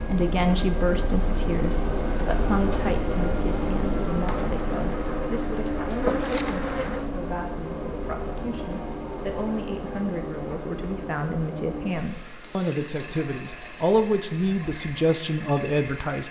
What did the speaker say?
And again she burst into tears, but clung tight to Mitya's hand and did not let it go. This would explain why things went so badly with the prosecution, that only 800 rubles were to be found in Mitya's hands. One of its activities, all of which need the suggestion of advertisement.